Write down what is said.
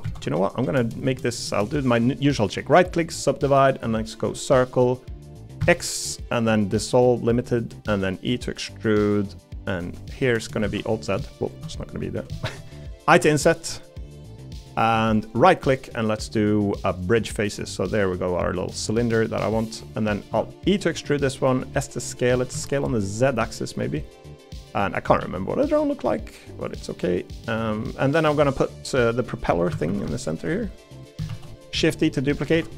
Do you know what? I'm gonna make this, I'll do my usual check. Right click, subdivide, and let's go circle, X, and then dissolve limited, and then E to extrude. And here's gonna be Alt Z. Well, it's not gonna be there. I to inset, and right click, and let's do a bridge faces. So there we go, our little cylinder that I want. And then I'll E to extrude this one, S to scale. Let's scale on the Z axis maybe. And I can't remember what a drone looked like, but it's okay. And then I'm gonna put the propeller thing in the center here. Shift E to duplicate,